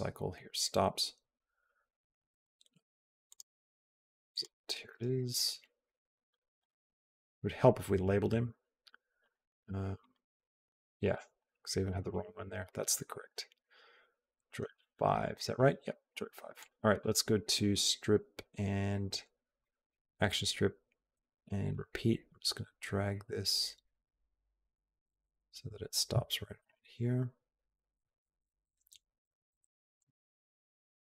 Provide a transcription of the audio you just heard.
cycle here stops. Here it is. It would help if we labeled him. Yeah, because I even had the wrong one there. That's the correct. Droid 5, is that right? Yep, Droid 5. All right, let's go to strip and action strip and repeat. I'm just going to drag this so that it stops right here.